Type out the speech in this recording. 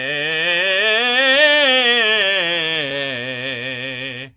(no speech)